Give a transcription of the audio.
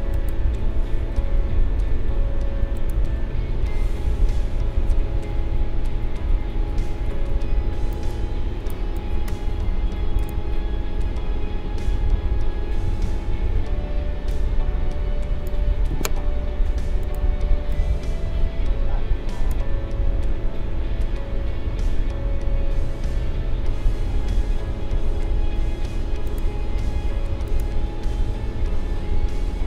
(no speech)